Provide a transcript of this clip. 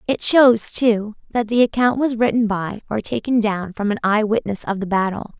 It shows, too, that the account was written by or taken down from an eyewitness of the battle.